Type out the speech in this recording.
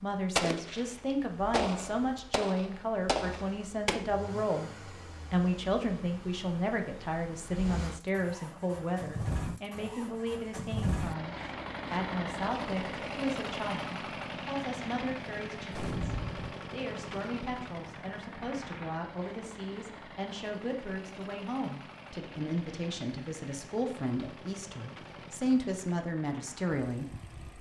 Mother says, just think of buying so much joy and color for 20 cents a double roll. And we children think we shall never get tired of sitting on the stairs in cold weather and making believe it is haying time. Admiral Southwick, who is a child, calls us Mother Carey's chickens. They are stormy petrels and are supposed to go out over the seas and show good birds the way home. Took an invitation to visit a school friend at Easter, saying to his mother magisterially,